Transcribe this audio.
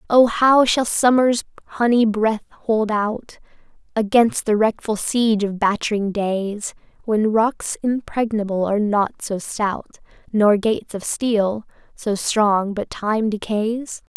Oh, how shall summer's honey breath hold out against the wreckful siege of battering days, when rocks impregnable are not so stout, nor gates of steel so strong but time decays?